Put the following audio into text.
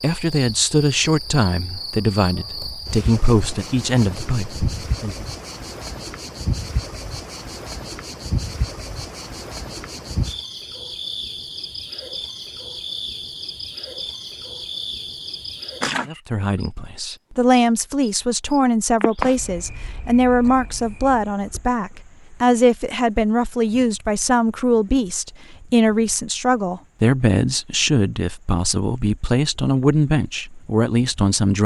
After they had stood a short time, they divided, taking post at each end of the pipe. Left her hiding place. The lamb's fleece was torn in several places, and there were marks of blood on its back, as if it had been roughly used by some cruel beast in a recent struggle. Their beds should, if possible, be placed on a wooden bench, or at least on some